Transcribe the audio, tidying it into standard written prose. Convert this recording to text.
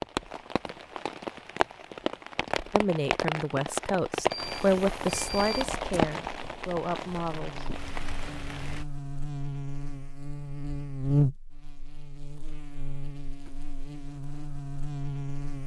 emanate from the West Coast, where with the slightest care grow up models.